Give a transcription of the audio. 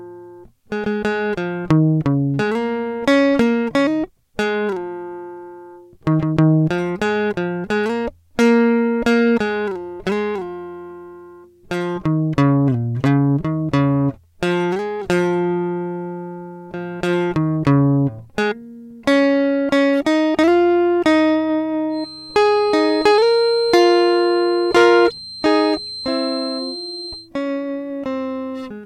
(no speech)